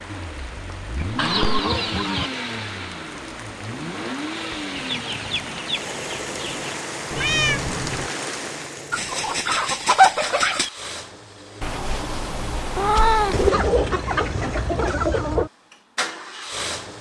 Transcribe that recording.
(no speech)